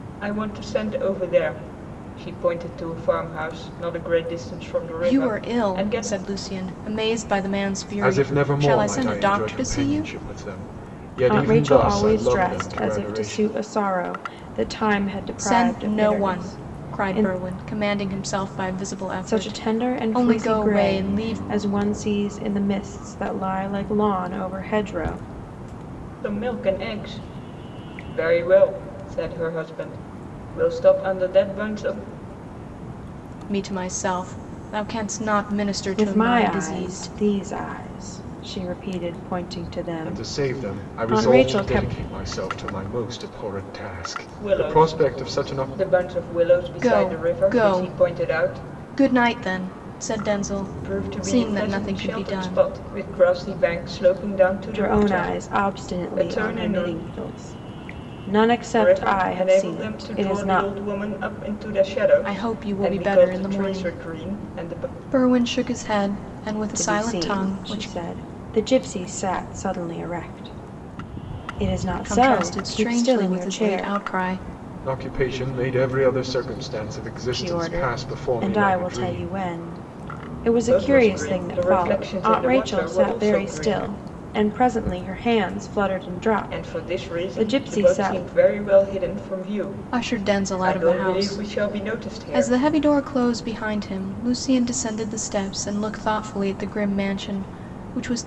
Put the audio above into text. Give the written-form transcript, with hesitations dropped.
I want to send over there. She pointed to a farmhouse not a great distance from the river. You are ill, said Lucien, amazed by the man's fury. As if never more Shall I send a doctor to see you? Aunt Rachel always dressed as if to suit a sorrow that time had deprived of no one, cried Berwin, commanding himself by visible effort. Such a tender and only go away and leave as one sees in the mists that lie like lawn over hedgerow. Some milk and eggs. Very well, said her husband. We'll stop under that bunch of... Me to myself, thou canst not minister to my diseased. These eyes, she repeated, pointing to them. And to save them, I resolved to dedicate myself to my most abhorrent task. Willows. The prospect of such an... The bunch of willows beside the river, which he pointed out. Good night, then, said Denzil, seeing that nothing could be done. Spot with grassy banks sloping down to her own eyes obstinately on her knitting needles. None except I have seen it. It is not. Old woman up into the shadow. I hope you will be better in the morning. Berwin shook his head, and with a silent tongue, which said, the gypsy sat suddenly erect. It is not so. Contrasted strangely with his late outcry. Occupation made every other circumstance of existence pass before me. And I will tell you when. It was a curious thing that followed. Aunt Rachel sat very still. And presently her hands fluttered and dropped. And for this reason, the gypsy seemed very well hidden from view. Ushered Denzil out of the house. We shall be noticed here. As the heavy door closed behind him, Lucien descended the steps and looked thoughtfully at the grim mansion, which was